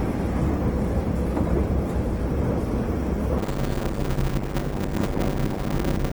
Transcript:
(no speech)